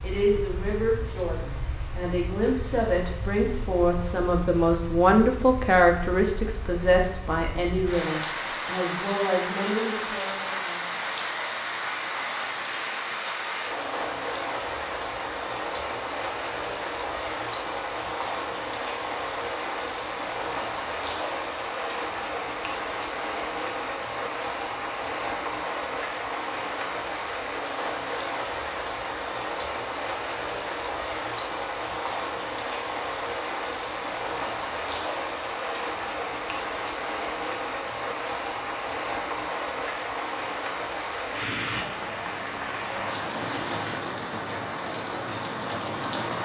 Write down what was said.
It is the River Jordan, and a glimpse of it brings forth some of the most wonderful characteristics possessed by any river, as well as many.